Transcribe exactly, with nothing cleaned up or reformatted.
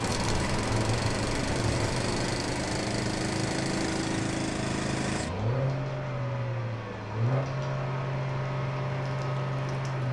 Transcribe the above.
(no speech)